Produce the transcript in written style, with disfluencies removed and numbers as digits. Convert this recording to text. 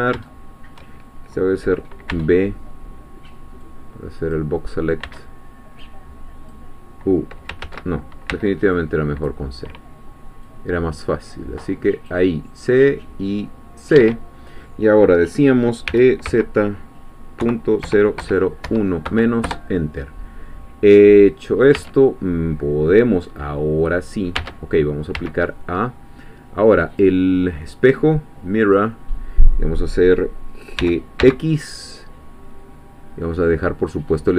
Este va a ser B, va a ser el box select. No, definitivamente era mejor con C, era más fácil, así que ahí C y C. Y ahora decíamos EZ.001 menos enter. Hecho esto, podemos ahora sí, vamos a aplicar ahora el espejo mirror, y vamos a hacer GX y vamos a dejar por supuesto el